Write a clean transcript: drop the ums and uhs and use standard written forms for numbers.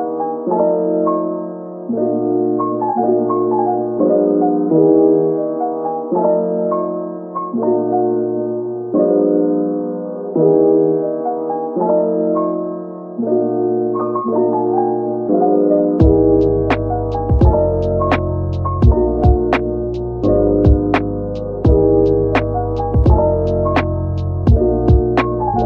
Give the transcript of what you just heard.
(no speech)